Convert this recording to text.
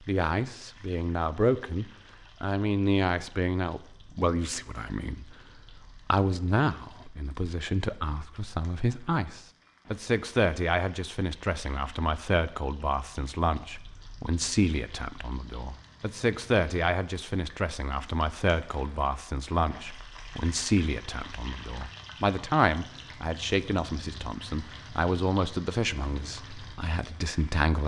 The ice being now broken, I mean the ice being now... well, you see what I mean. I was now in a position to ask for some of his ice. At 6:30, I had just finished dressing after my third cold bath since lunch, when Celia tapped on the door. At 6:30, I had just finished dressing after my third cold bath since lunch, when Celia tapped on the door. By the time I had shaken off Mrs. Thompson, I was almost at the fishmongers. I had to disentangle